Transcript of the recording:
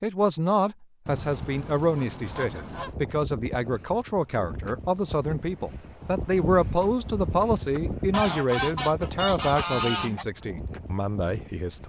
It was not, as has been erroneously stated, because of the agricultural character of the Southern people that they were opposed to the policy inaugurated by the Tariff Act of 1816. Monday, he has told